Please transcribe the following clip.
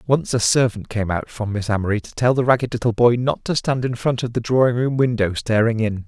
Once a servant came out from Miss Amory to tell the ragged little boy not to stand in front of the drawing-room window staring in.